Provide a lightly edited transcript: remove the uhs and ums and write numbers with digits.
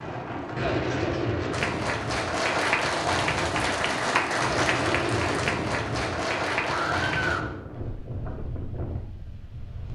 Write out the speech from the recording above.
(no speech)